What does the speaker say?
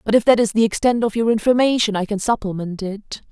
But if that is the extent of your information, I can supplement it.